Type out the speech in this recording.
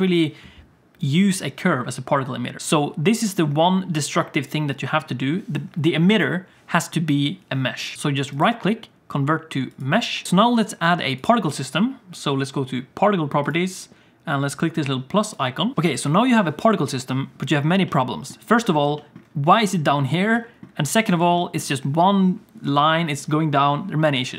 really use a curve as a particle emitter. So this is the one destructive thing that you have to do. The emitter has to be a mesh. So just right click, convert to mesh. So now let's add a particle system. So let's go to particle properties and let's click this little plus icon. Okay, so now you have a particle system, but you have many problems. First of all, why is it down here? And second of all, it's just one line, it's going down, there are many issues.